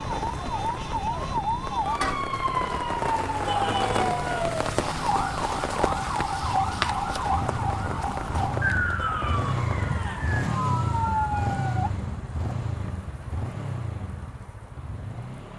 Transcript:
(no speech)